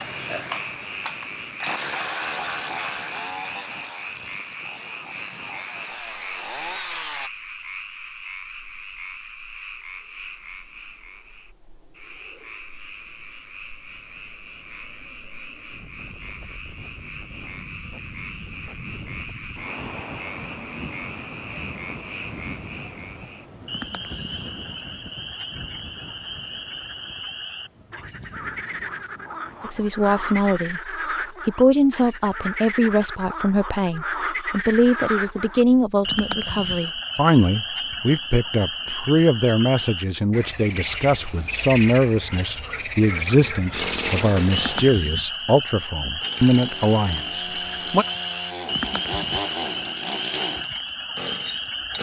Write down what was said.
Of his wife's malady, he buoyed himself up in every respite from her pain and believed that it was the beginning of ultimate recovery. Finally, we've picked up 3 of their messages in which they discuss with some nervousness the existence of our mysterious ultraphone imminent alliance. What?